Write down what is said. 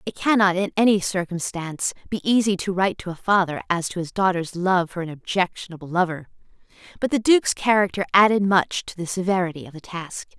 It cannot in any circumstance be easy to write to a father as to his daughter's love for an objectionable lover. But the Duke's character added much to the severity of the task.